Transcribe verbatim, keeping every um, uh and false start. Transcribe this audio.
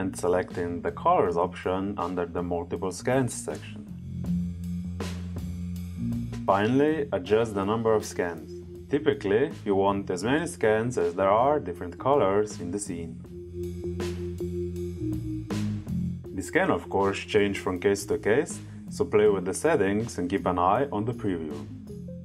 and selecting the Colors option under the Multiple Scans section. Finally, adjust the number of scans. Typically, you want as many scans as there are different colors in the scene. This can of course change from case to case, so play with the settings and keep an eye on the preview.